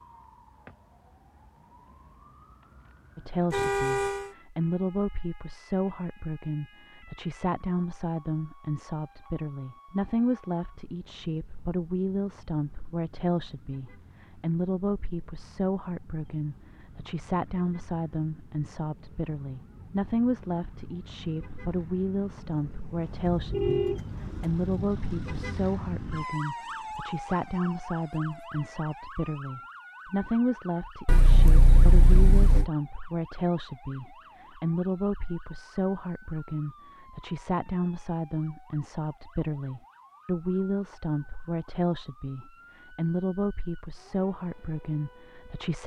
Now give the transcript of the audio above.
Her tail should be, and Little Bo Peep was so heartbroken that she sat down beside them and sobbed bitterly. Nothing was left to each sheep but a wee little stump where a tail should be, and Little Bo Peep was so heartbroken that she sat down beside them and sobbed bitterly. Nothing was left to each sheep but a wee little stump where a tail should be, and Little Bo Peep was so heartbroken that she sat down beside them and sobbed bitterly. Nothing was left to each sheep but a wee little stump where a tail should be, and Little Bo Peep was so heartbroken that she sat down beside them and sobbed bitterly. A wee little stump where a tail should be, and Little Bo Peep was so heartbroken that she